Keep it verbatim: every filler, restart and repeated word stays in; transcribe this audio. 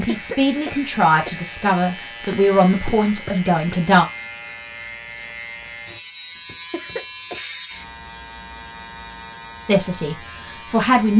he speedily contrived to discover that we were on the point of going to die. Necessity, for had we